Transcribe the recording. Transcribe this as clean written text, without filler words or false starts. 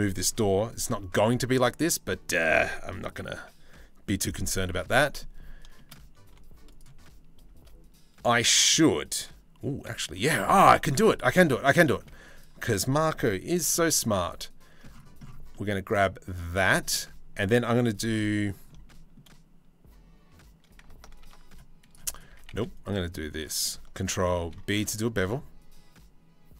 move this door. It's not going to be like this, but I'm not gonna be too concerned about that. I should. Oh, actually, yeah. I can do it. I can do it. Because Marco is so smart. We're going to grab that. And then I'm going to do... Nope. I'm going to do this. Control B to do a bevel.